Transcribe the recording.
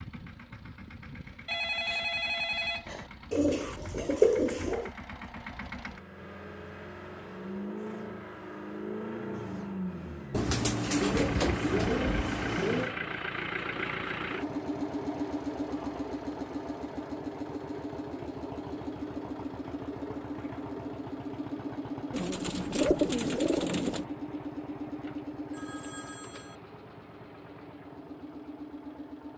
(no speech)